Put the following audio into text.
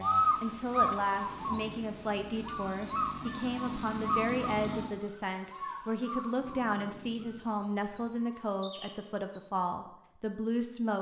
until at last, making a slight detour, he came upon the very edge of the descent, where he could look down and see his home nestled in the cove at the foot of the fall. The blue smoke